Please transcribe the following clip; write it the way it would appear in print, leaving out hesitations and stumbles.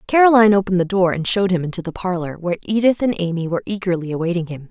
Caroline opened the door and showed him into the parlor where Edith and Amy were eagerly awaiting him.